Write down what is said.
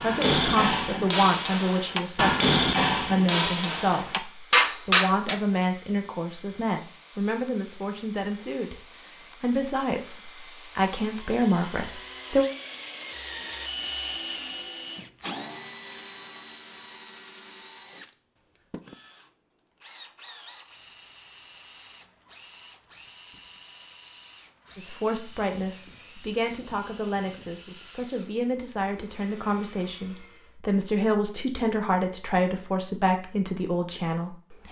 Parker was conscious of the want under which he was suffering, unknown to himself, the want of a man's intercourse with men. Remember the misfortunes that ensued! And besides, I can't spare Margaret. With forced brightness, he began to talk of the Lennoxes with such a vehement desire to turn the conversation that Mr. Hale was too tender-hearted to try to force it back into the old channel.